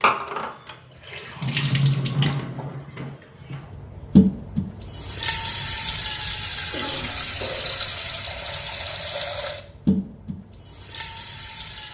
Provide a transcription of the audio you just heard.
(no speech)